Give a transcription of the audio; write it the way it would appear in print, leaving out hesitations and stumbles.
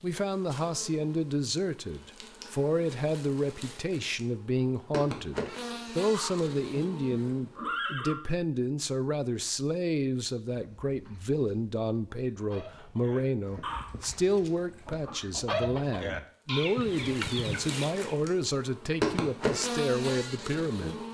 We found the hacienda deserted, for it had the reputation of being haunted. Though some of the Indian dependents are rather slaves of that great villain, Don Pedro Moreno, still work patches of the land. Yeah. No, lady, he answered. My orders are to take you up the stairway of the pyramid.